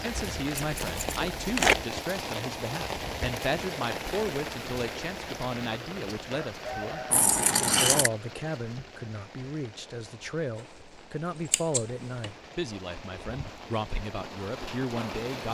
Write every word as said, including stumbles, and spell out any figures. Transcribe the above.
And since he is my friend, I too was distressed on his behalf, and badgered my poor wits until I chanced upon an idea which led us to work. After all, the cabin could not be reached, as the trail could not be followed at night. Busy life, my friend. Romping about Europe, here one day, God